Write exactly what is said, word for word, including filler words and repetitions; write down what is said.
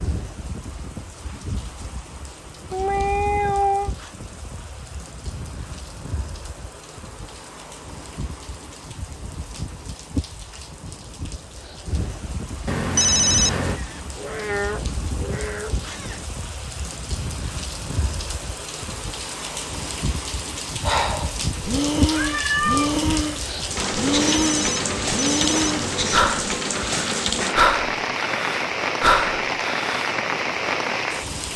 (no speech)